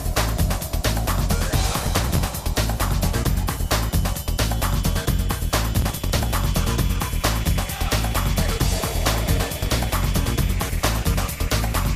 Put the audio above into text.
(no speech)